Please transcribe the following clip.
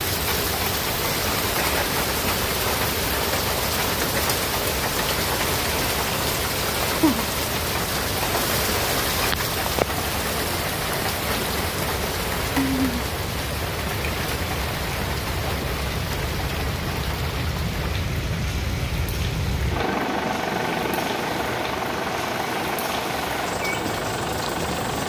(no speech)